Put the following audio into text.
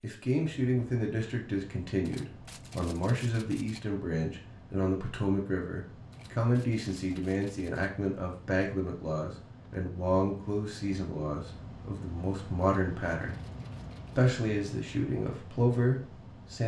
If game shooting within the district is continued, on the marshes of the Eastern Branch and on the Potomac River, common decency demands the enactment of bag limit laws and long closed season laws of the most modern pattern, especially as the shooting of plover,